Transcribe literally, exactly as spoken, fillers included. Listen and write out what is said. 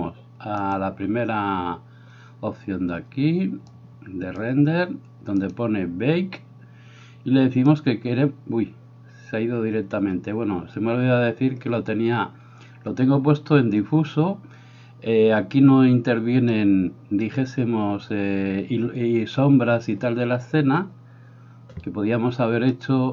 a la primera opción de aquí de render donde pone bake y le decimos que quiere, uy, se ha ido directamente, bueno, se me ha olvidado decir que lo tenía, lo tengo puesto en difuso. Eh, aquí no intervienen, dijésemos, eh, y, y sombras y tal de la escena, que podíamos haber hecho